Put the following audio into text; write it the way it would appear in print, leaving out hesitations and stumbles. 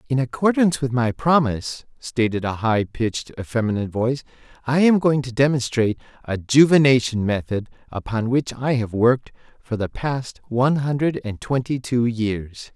"In accordance with my promise," stated a high-pitched, effeminate voice, "I am going to demonstrate a juvenation method upon which I have worked for the past 122 years.